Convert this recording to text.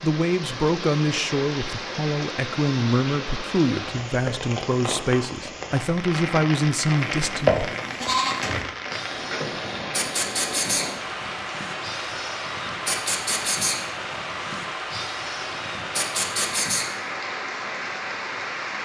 The waves broke on this shore with the hollow, echoing murmur peculiar to vast enclosed spaces. I felt as if I was in some distant...